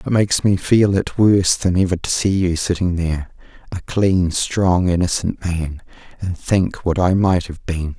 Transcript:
It makes me feel it worse than ever to see you sitting there, a clean, strong, innocent man, and think what I might have been.